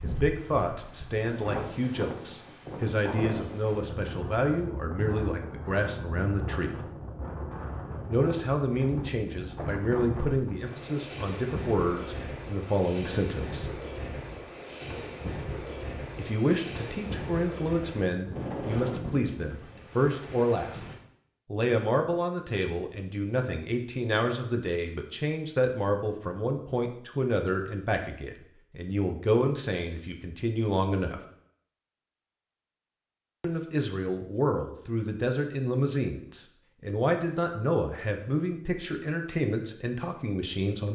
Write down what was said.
His big thoughts stand like huge oaks. His ideas of no especial value are merely like the grass around the tree. Notice how the meaning changes by merely putting the emphasis on different words in the following sentence. If you wish to teach or influence men, you must please them, first or last. Lay a marble on the table and do nothing 18 hours of the day but change that marble from one point to another and back again, and you will go insane if you continue long enough. The children of Israel whirled through the desert in limousines. And why did not Noah have moving picture entertainments and talking machines on